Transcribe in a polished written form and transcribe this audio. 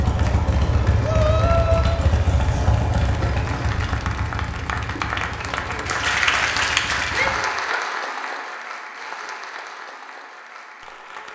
(no speech)